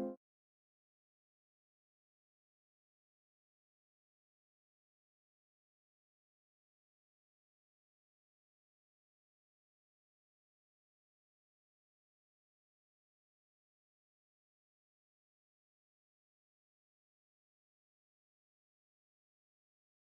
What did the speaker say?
(no speech)